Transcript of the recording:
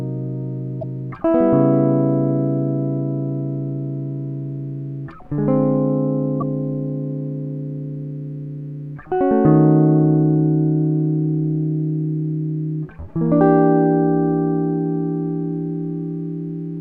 (no speech)